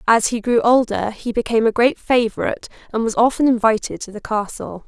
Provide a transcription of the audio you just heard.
As he grew older, he became a great favourite and was often invited to the castle.